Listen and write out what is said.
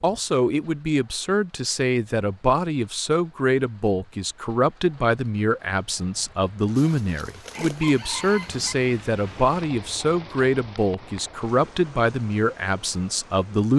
Also, it would be absurd to say that a body of so great a bulk is corrupted by the mere absence of the luminary. It would be absurd to say that a body of so great a bulk is corrupted by the mere absence of the luminary.